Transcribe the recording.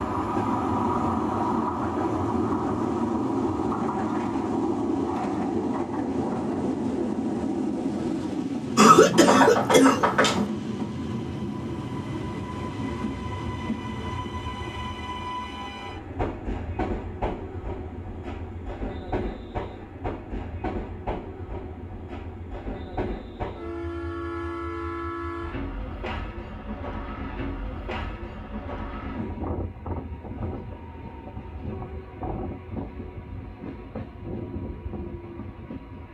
(no speech)